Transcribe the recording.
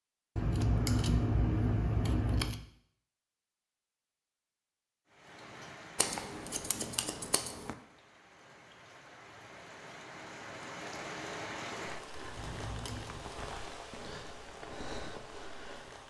(no speech)